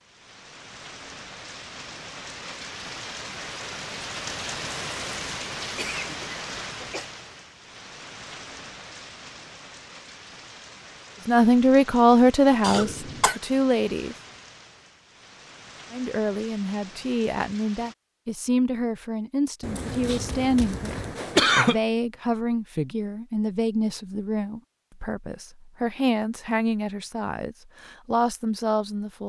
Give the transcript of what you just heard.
With nothing to recall her to the house, the two ladies dined early and had tea at noon. It seemed to her for an instant that he was standing there, a vague, hovering figure in the vagueness of the room. Purpose. Her hands, hanging at her sides, lost themselves in the full